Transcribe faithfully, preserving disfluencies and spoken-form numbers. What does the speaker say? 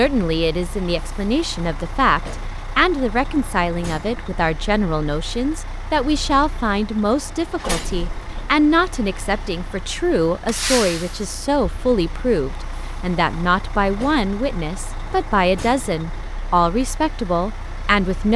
Certainly it is in the explanation of the fact, and the reconciling of it with our general notions, that we shall find most difficulty, and not in accepting for true a story which is so fully proved, and that not by one witness, but by a dozen, all respectable, and with no